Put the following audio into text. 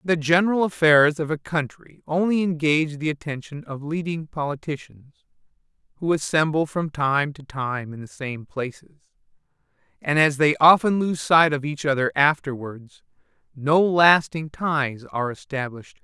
The general affairs of a country only engage the attention of leading politicians, who assemble from time to time in the same places, and as they often lose sight of each other afterwards, no lasting ties are established